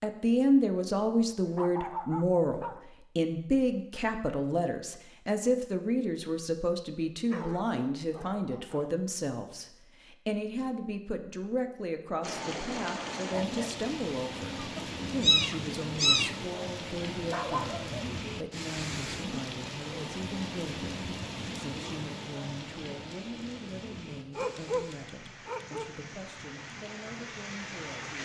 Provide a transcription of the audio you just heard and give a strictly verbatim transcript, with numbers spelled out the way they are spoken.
At the end, there was always the word moral in big capital letters, as if the readers were supposed to be too blind to find it for themselves. And it had to be put directly across the path for them to stumble over. Hmm, she was only a spoiled baby at heart, but now this reminded her was even greater, since she had grown into a womanly little maid of eleven, and to the question, they know the growing girl